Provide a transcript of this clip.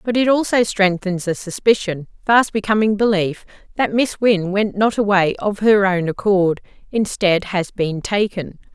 But it also strengthens a suspicion, fast becoming belief, that Miss Wynne went not away of her own accord, instead has been taken.